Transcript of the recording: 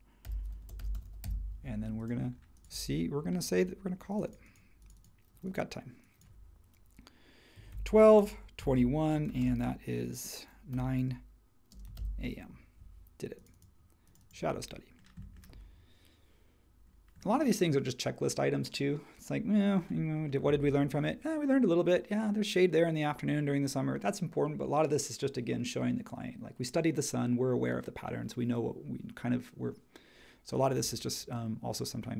And then we're going to say that we're going to call it. We've got time. 12:21, and that is 9 a.m. Did it. Shadow study. A lot of these things are just checklist items too. It's like, well, what did we learn from it? We learned a little bit. Yeah, there's shade there in the afternoon during the summer. That's important, but a lot of this is just, again, showing the client. Like, we studied the sun, we're aware of the patterns, we know what we kind of were. So a lot of this is just also sometimes